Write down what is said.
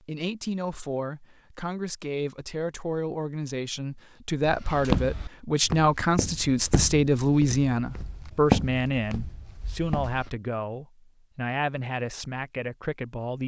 In 1804, Congress gave a territorial organization to that part of it, which now constitutes the state of Louisiana. First man in. Soon I'll have to go, and I haven't had a smack at a cricket ball